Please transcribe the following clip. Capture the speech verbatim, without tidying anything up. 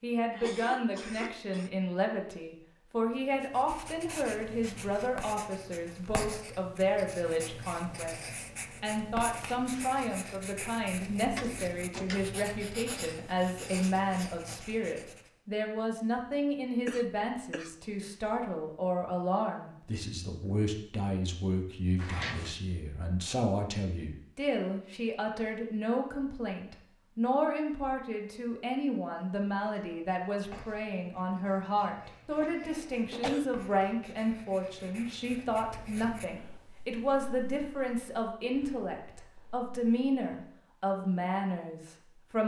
He had begun the connection in levity, for he had often heard his brother officers boast of their village conquests, and thought some triumph of the kind necessary to his reputation as a man of spirit. There was nothing in his advances to startle or alarm. This is the worst day's work you've done this year, and so I tell you. Still she uttered no complaint, nor imparted to anyone the malady that was preying on her heart. Sordid distinctions of rank and fortune she thought nothing. It was the difference of intellect, of demeanor, of manners.